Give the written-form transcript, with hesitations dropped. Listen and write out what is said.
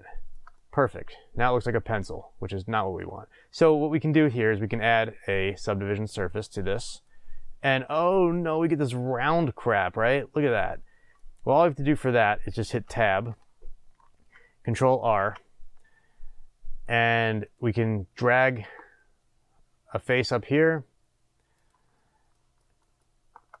Perfect. Now it looks like a pencil, which is not what we want. So what we can do here is we can add a subdivision surface to this. And oh no, we get this round crap, right? Look at that. Well, all I have to do for that is just hit Tab, Control R, and we can drag a face up here